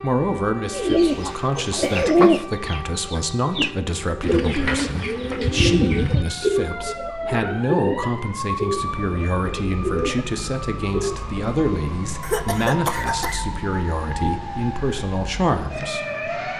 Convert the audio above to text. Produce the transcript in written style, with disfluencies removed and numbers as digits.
Moreover, Miss Phipps was conscious that if the Countess was not a disreputable person, she, Miss Phipps, had no compensating superiority in virtue to set against the other ladies' manifest superiority in personal charms.